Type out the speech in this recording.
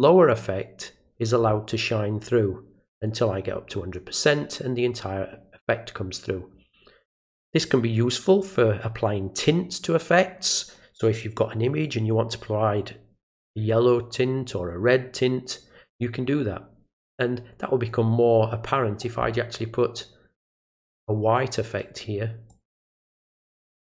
lower effect is allowed to shine through until I get up to 100% and the entire effect comes through. This can be useful for applying tints to effects. So if you've got an image and you want to provide a yellow tint or a red tint, you can do that. And that will become more apparent if I actually put a white effect here.